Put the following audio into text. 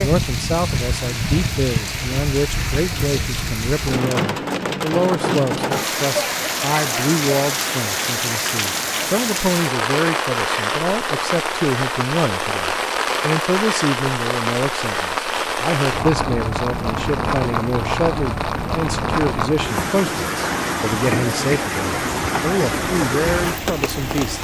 North and south of us are deep bays, beyond which great glaciers come rippling over. The lower slopes thrust high blue-walled flanks into the sea. Some of the ponies are very troublesome, but all except 2 have been running today. And for this evening there were no exceptions. I hope this may result in the ship finding a more sheltered and secure position close to us, or to get him safe again. Only a few very troublesome beasts